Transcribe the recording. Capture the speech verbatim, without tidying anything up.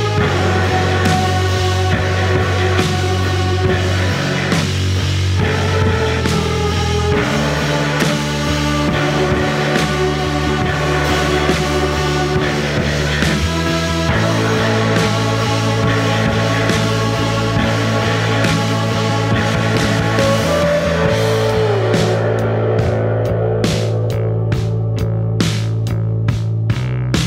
(no speech)